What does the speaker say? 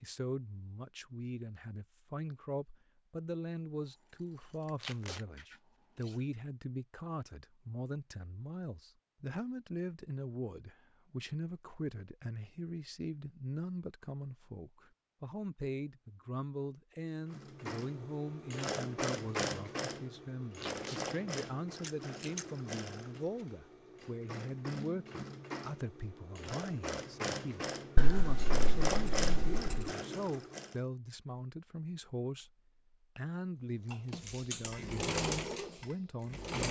He sowed much wheat and had a fine crop, but the land was too far from the village. The wheat had to be carted more than 10 miles. The hermit lived in a wood which he never quitted, and he received none but common folk. Pahom paid, but grumbled, and, going home in a temper, was rough with his family. The stranger answered that he came from beyond the Volga, where he had been working. "Other people are buying," said he. "You must also buy from here." So Tell dismounted from his horse, and, leaving his bodyguard behind, went on